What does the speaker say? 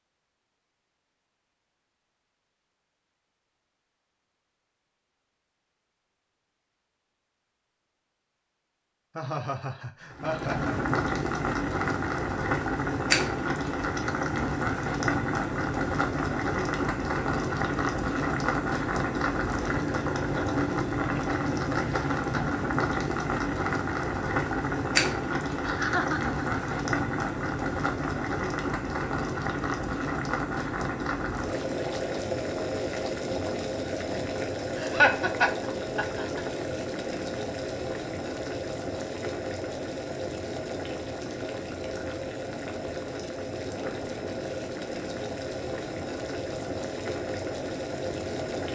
(no speech)